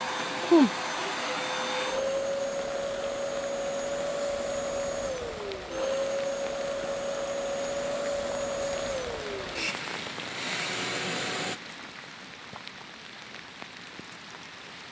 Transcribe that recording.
(no speech)